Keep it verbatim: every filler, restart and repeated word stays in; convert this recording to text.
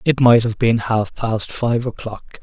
It might have been half past five o'clock.